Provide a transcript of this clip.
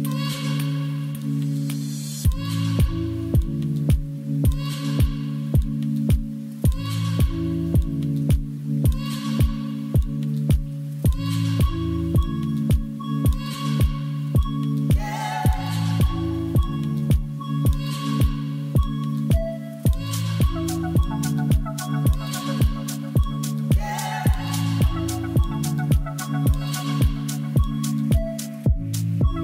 (no speech)